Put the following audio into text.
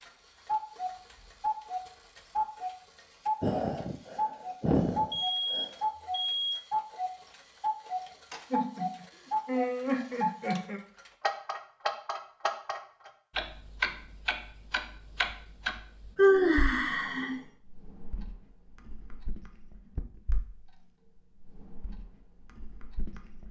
(no speech)